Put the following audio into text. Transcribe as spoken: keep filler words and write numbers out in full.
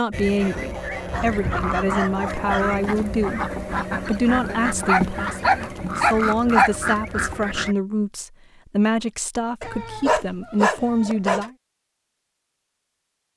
not be angry. Everything that is in my power I will do. But do not ask the impossible. So long as the sap is fresh in the roots, the magic stuff could keep them in the forms you desire.